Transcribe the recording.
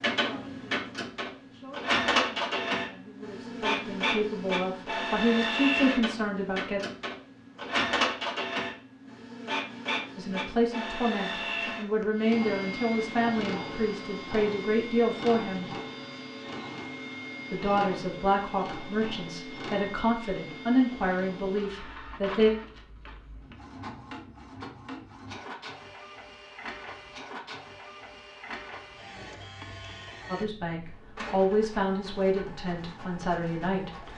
Capable of, but he was chiefly concerned about getting was in a place of torment and would remain there until his family and priest had prayed a great deal for him. The daughters of Black Hawk merchants had a confident, uninquiring belief that they Father's Bank always found his way to the tent on Saturday night,